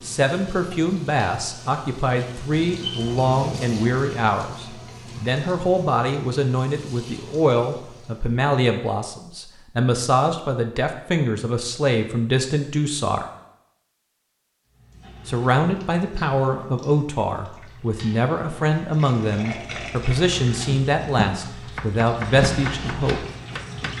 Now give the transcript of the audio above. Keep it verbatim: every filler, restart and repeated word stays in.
Seven perfumed baths occupied three long and weary hours. Then her whole body was anointed with the oil of pimalia blossoms and massaged by the deft fingers of a slave from distant Dusar. Surrounded by the power of Otar, with never a friend among them, her position seemed at last without vestige of hope.